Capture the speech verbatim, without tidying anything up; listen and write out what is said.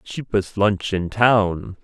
Cheapest lunch in town.